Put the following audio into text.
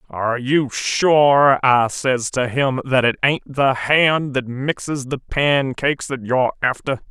"Are you sure," I says to him, "that it ain't the hand that mixes the pancakes that you're after?"